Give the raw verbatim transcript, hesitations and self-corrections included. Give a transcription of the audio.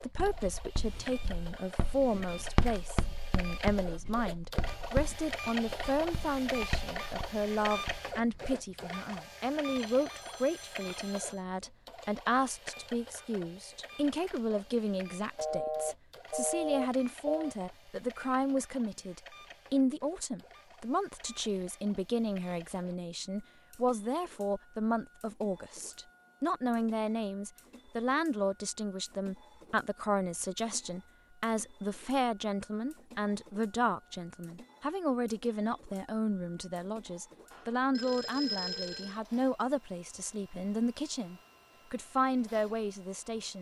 The purpose which had taken a foremost place in Emily's mind rested on the firm foundation of her love and pity for her aunt. Emily wrote gratefully to Miss Ladd and asked to be excused. Incapable of giving exact dates, Cecilia had informed her that the crime was committed in the autumn. The month to choose in beginning her examination was therefore the month of August. Not knowing their names, the landlord distinguished them, at the coroner's suggestion, as the fair gentleman and the dark gentleman. Having already given up their own room to their lodgers, the landlord and landlady had no other place to sleep in than the kitchen, could find their way to the station